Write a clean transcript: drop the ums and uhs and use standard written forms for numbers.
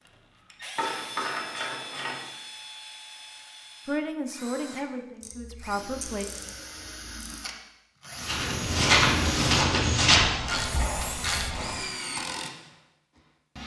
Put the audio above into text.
Separating and sorting everything to its proper place.